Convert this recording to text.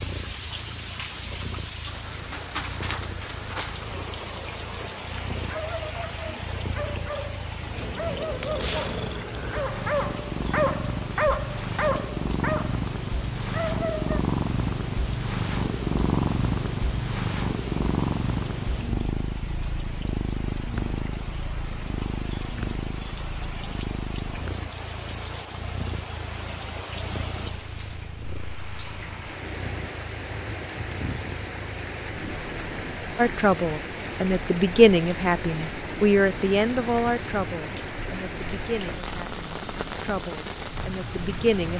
Our troubles, and at the beginning of happiness. We are at the end of all our troubles, and at the beginning of happiness. Troubles, and at the beginning of